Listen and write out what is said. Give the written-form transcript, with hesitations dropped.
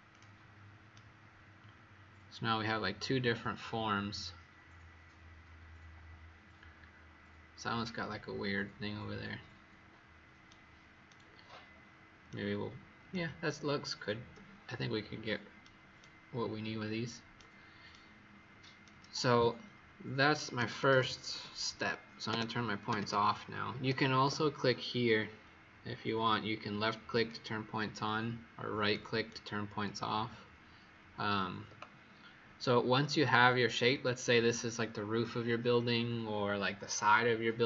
So now we have like two different forms. Someone's got like a weird thing over there. Maybe we'll, yeah, that looks good. I think we can get what we need with these. So that's my first step. So I'm going to turn my points off now. You can also click here if you want. You can left click to turn points on or right click to turn points off. So once you have your shape, let's say this is like the roof of your building or like the side of your building.